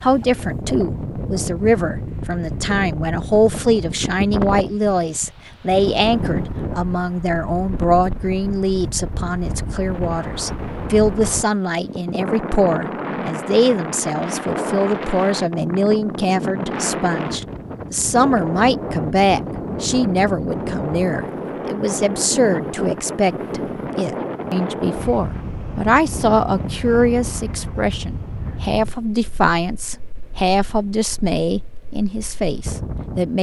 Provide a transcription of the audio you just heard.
How different, too, was the river from the time when a whole fleet of shining white lilies lay anchored among their own broad green leaves upon its clear waters, filled with sunlight in every pore, as they themselves would fill the pores of a million-cavered sponge. Summer might come back. She never would come nearer. It was absurd to expect it changed before. But I saw a curious expression, half of defiance, half of dismay, in his face that made